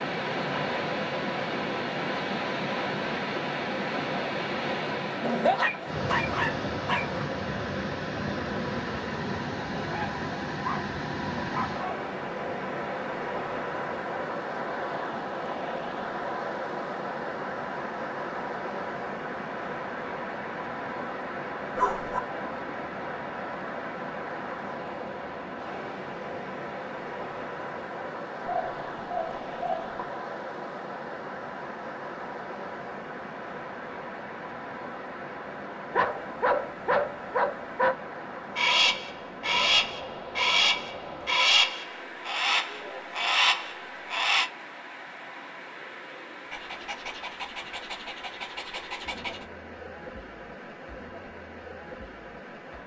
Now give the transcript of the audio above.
(no speech)